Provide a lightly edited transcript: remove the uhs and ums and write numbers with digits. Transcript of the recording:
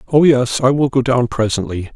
"Oh yes, I will go down presently."